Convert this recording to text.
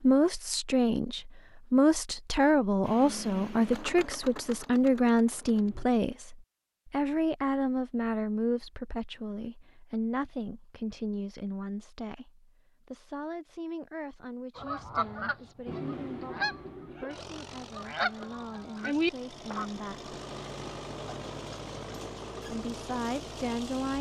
Most strange, most terrible also are the tricks which this underground steam plays. Every atom of matter moves perpetually, and nothing continues in one stay. The solid-seeming earth on which you stand is but a heaving bubble, bursting ever and anon in this place and in that. And besides dandelion